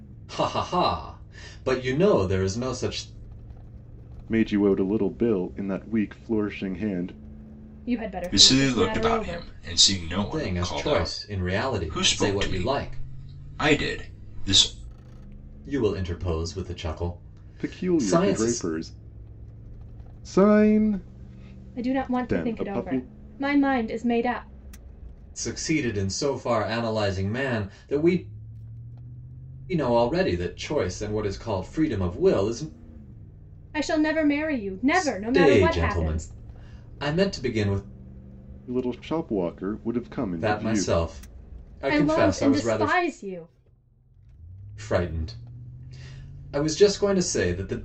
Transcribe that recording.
Ha ha ha! But you know there is no such... Meiji waved a little bill in that weak, flourishing hand. You had better. Vasily looked about him, and seeing no one, called choice. Out. In reality, who spoke say what to me? You like. I did. This... You will interpose with a chuckle. Peculiar drapers. Sign... I do not want to think it over. My mind is made up. Succeeded in so far analyzing man that we know already that choice and what is called freedom of will isn't... I shall never marry you. Never, no matter what happens. I meant to begin with... The little shop walker would have come into that myself. I confess I was rather... you. Frightened. I was just going to say that the